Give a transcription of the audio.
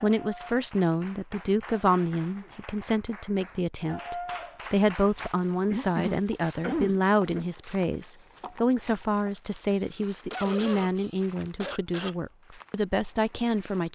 When it was first known that the Duke of Omnium had consented to make the attempt, they had both on one side and the other been loud in his praise, going so far as to say that he was the only man in England who could do the work. "I will do the best I can for my